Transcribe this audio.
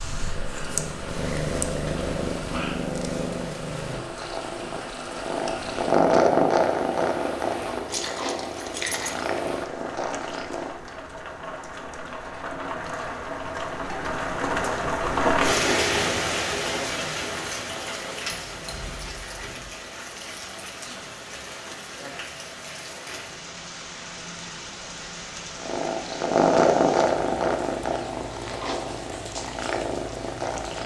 (no speech)